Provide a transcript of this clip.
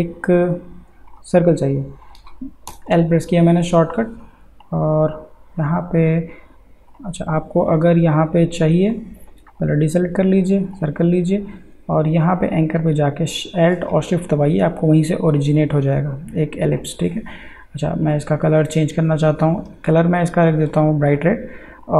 एक सर्कल चाहिए, L press किया मैंने शॉर्टकट, और यहाँ पे अच्छा आपको अगर यहाँ पे चाहिए पहले डिसेलेक्ट कर लीजिए, सर्कल लीजिए और यहाँ पे एंकर पे जाके Alt और शिफ्ट दबाइए, आपको वहीं से ओरिजिनेट हो जाएगा एक एलिप्स, ठीक है। अच्छा मैं इसका कलर चेंज करना चाहता हूँ, कलर मैं इसका रख देता हूँ ब्राइट रेड